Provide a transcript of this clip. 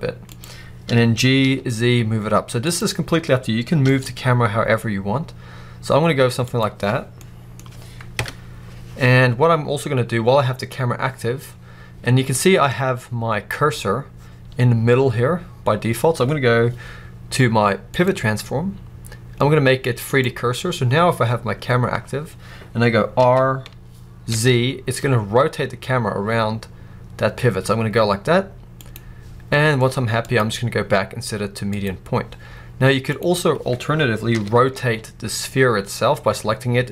bit. And then G, Z, move it up. So this is completely up to you. You can move the camera however you want. So I'm gonna go something like that. And what I'm also gonna do while I have the camera active, and you can see I have my cursor in the middle here by default. So I'm gonna go to my pivot transform. I'm gonna make it 3D cursor. So now if I have my camera active and I go R, Z, it's gonna rotate the camera around that pivot. So I'm gonna go like that. And once I'm happy, I'm just gonna go back and set it to median point. Now you could also alternatively rotate the sphere itself by selecting it